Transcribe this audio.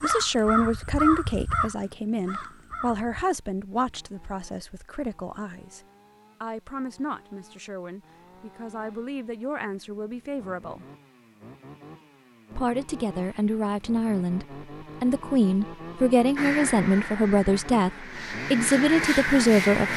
Mrs. Sherwin was cutting the cake as I came in, while her husband watched the process with critical eyes. "I promise not, Mr. Sherwin, because I believe that your answer will be favorable." Parted together and arrived in Ireland, and the Queen, forgetting her resentment for her brother's death, exhibited to the preserver of